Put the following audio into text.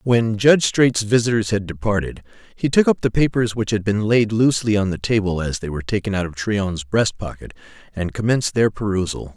When Judge Straight's visitors had departed, he took up the papers which had been laid loosely on the table as they were taken out of Tryon's breast pocket and commenced their perusal.